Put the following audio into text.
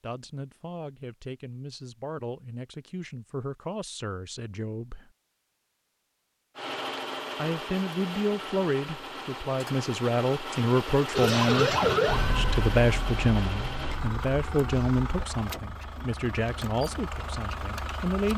Dodson and Fogg have taken Mrs. Bartle in execution for her cause, sir, said Job. I have been a good deal flurried, replied Mrs. Rattle in a reproachful manner to the bashful gentleman. And the bashful gentleman took something. Mr. Jackson also took something, and the lady